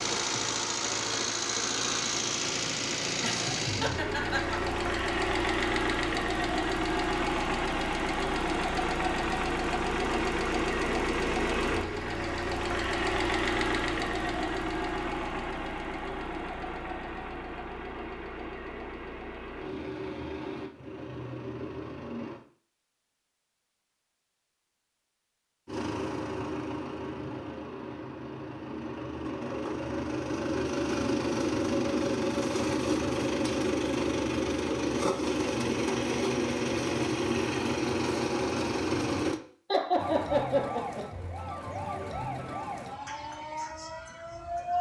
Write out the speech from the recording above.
(no speech)